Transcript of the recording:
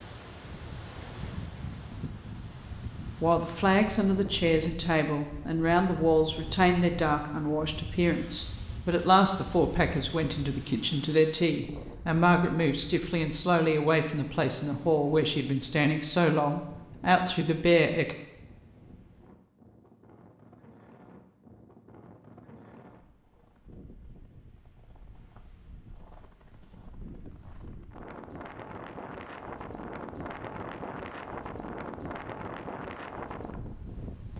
while the flags under the chairs and table and round the walls retained their dark, unwashed appearance. But at last the 4 packers went into the kitchen to their tea, and Margaret moved stiffly and slowly away from the place in the hall where she had been standing so long, out through the bare